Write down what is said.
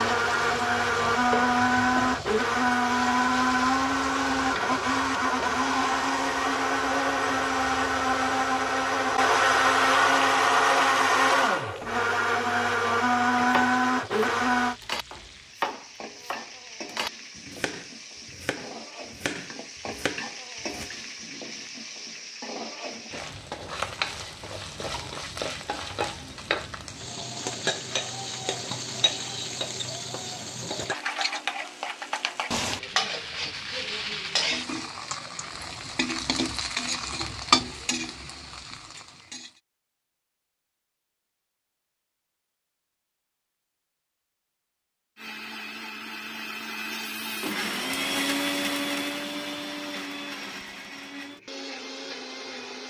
(no speech)